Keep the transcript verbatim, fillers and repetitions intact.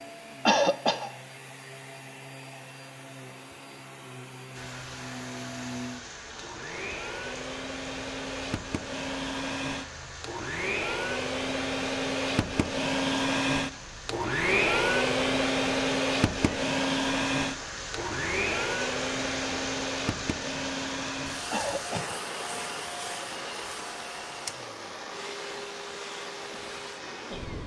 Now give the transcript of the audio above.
(no speech)